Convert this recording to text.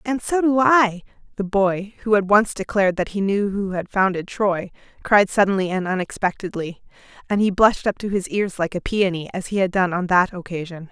"And so do I," the boy, who had once declared that he knew who had founded Troy, cried suddenly and unexpectedly, and he blushed up to his ears like a peony as he had done on that occasion.